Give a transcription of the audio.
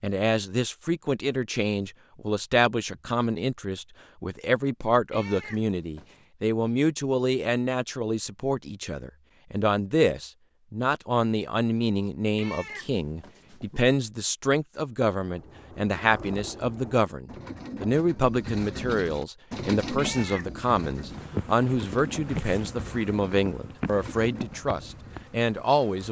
and as this frequent interchange will establish a common interest with every part of the community, they will mutually and naturally support each other. And on this, not on the unmeaning name of king, depends the strength of government and the happiness of the governed. The new Republican materials, in the persons of the Commons, on whose virtue depends the freedom of England, are afraid to trust, and always